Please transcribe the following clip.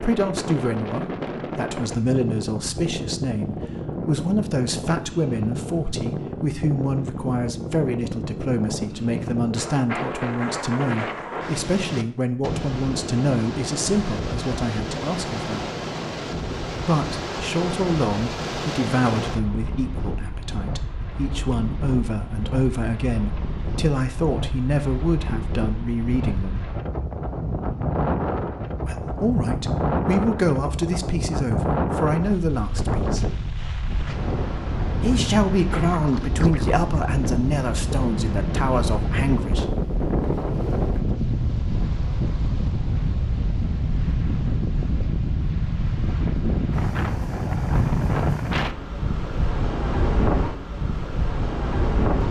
Prudence Duvernois, that was the milliner's auspicious name, was one of those fat women of 40 with whom one requires very little diplomacy to make them understand what one wants to know, especially when what one wants to know is as simple as what I had to ask of her. But, short or long, he devoured them with equal appetite, each one over and over again, till I thought he never would have done rereading them. Well, all right, we will go after this piece is over, for I know the last piece. He shall be crowned between the upper and the nether stones in the towers of Angris.